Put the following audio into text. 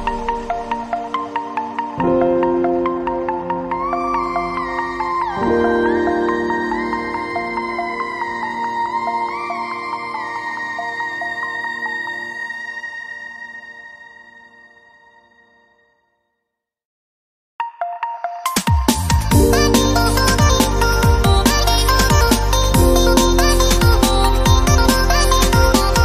(no speech)